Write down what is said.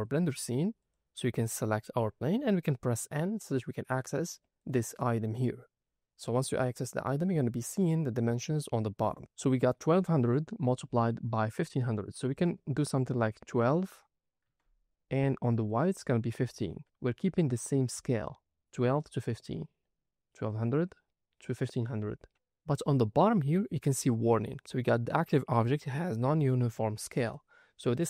Blender scene. So you can select our plane and we can press N so that we can access this item here. So once you access the item, you're going to be seeing the dimensions on the bottom. So we got 1200 multiplied by 1500. So we can do something like 12. And on the Y, it's going to be 15. We're keeping the same scale, 12 to 15. 1200 to 1500. But on the bottom here, you can see warning. So we got the active object has non-uniform scale. So this